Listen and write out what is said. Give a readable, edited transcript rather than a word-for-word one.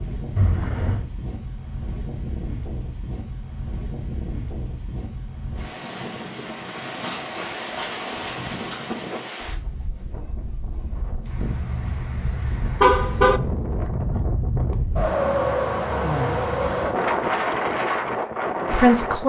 Prince